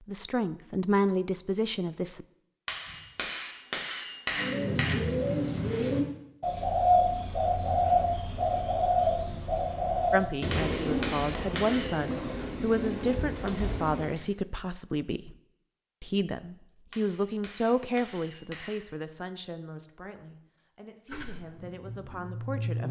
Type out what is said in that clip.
The strength and manly disposition of this Grumpy, as he was called, had one son who was as different from his father as he could possibly be. Heed them. He was looking so carefully for the place where the sun shone most brightly, and it seemed to him that it was upon the portrait of